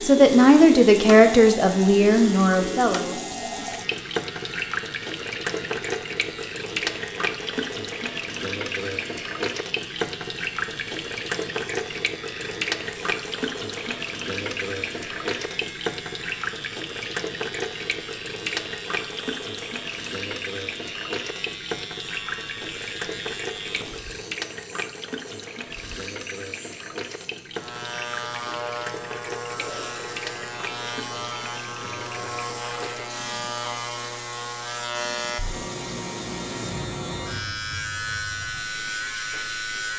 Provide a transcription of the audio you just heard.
so that neither do the characters of Lear nor Othello